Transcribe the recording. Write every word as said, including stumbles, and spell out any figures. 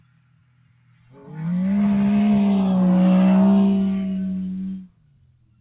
(no speech)